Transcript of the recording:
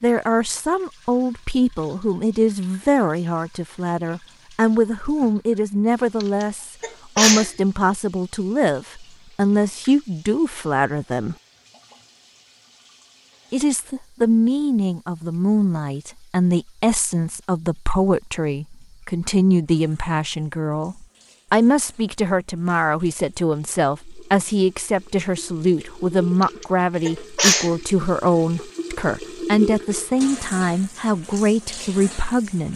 There are some old people whom it is very hard to flatter, and with whom it is nevertheless almost impossible to live, unless you do flatter them. It is the meaning of the moonlight and the essence of the poetry, continued the impassioned girl. I must speak to her tomorrow, he said to himself, as he accepted her salute with a mock gravity equal to her own, and at the same time how great the repugnance